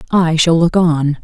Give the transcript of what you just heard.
I shall look on.